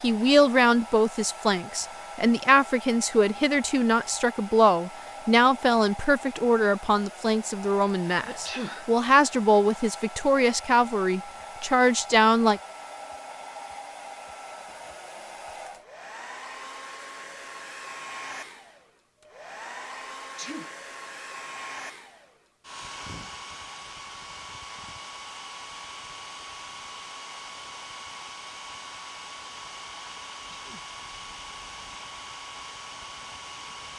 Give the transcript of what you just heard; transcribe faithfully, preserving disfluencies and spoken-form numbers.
He wheeled round both his flanks, and the Africans, who had hitherto not struck a blow, now fell in perfect order upon the flanks of the Roman mass, while Hasdrubal with his victorious cavalry charged down like